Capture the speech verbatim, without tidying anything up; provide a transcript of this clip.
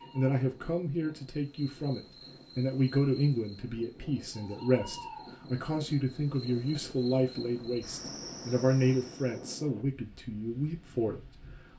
and that I have come here to take you from it, and that we go to England to be at peace and at rest. I cause you to think of your useful life laid waste, and of our native France so wicked to you. Weep for it.